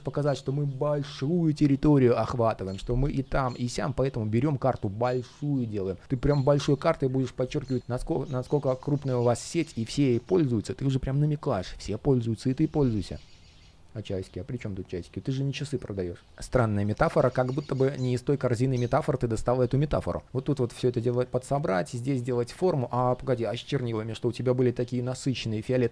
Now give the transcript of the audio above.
показать, что мы большую территорию охватываем, что мы и там, и сям, поэтому берем карту большую делаем. Ты прям большой картой будешь подчеркивать, насколько крупная у вас сеть, и все ей пользуются. Ты уже прям намекаешь, все пользуются, и ты пользуйся. А часики? А при чем тут часики? Ты же не часы продаешь. Странная метафора, как будто бы не из той корзины метафор ты достал эту метафору. Вот тут вот все это делать подсобрать, здесь делать форму. А погоди, а с чернилами, что у тебя были такие насыщенные фиолетовые